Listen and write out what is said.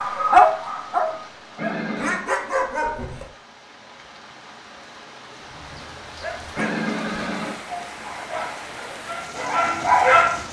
(no speech)